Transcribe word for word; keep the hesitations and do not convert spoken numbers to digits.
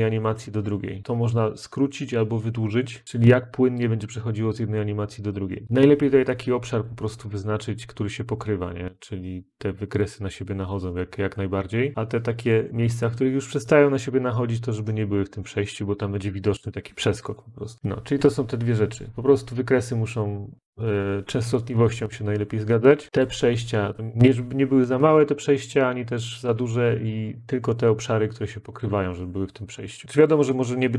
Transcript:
animacji do drugiej. To można skrócić albo wydłużyć, czyli jak płynnie będzie przechodziło z jednej animacji do drugiej. Najlepiej tutaj taki obszar po prostu wyznaczyć, który się pokrywa, nie? Czyli te wykresy na siebie nachodzą jak, jak najbardziej, a te takie miejsca, w których już przestają na siebie nachodzić, to żeby nie były w tym przejściu, bo tam będzie widoczny taki przeskok po prostu. No, czyli to są te dwie rzeczy. Po prostu wykresy muszą yy, częstotliwością się najlepiej zgadzać. Te przejścia, nie żeby nie były za małe te przejścia, ani też za duże i tylko te obszary, które się pokrywają, żeby były w tym przejściu. Wiadomo, że może nie być